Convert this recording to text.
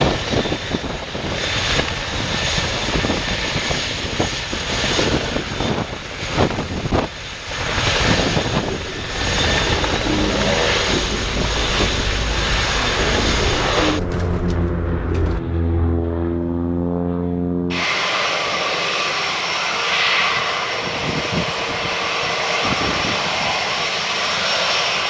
(no speech)